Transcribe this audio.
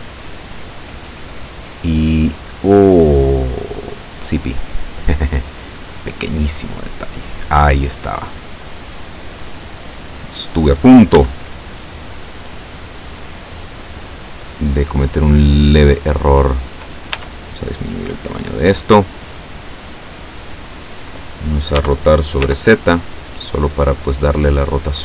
Y... ¡oh! Zippy. Pequeñísimo detalle. Ahí estaba. Estuve a punto de cometer un leve error. Vamos a disminuir el tamaño de esto. Vamos a rotar sobre Z, solo para pues darle la rotación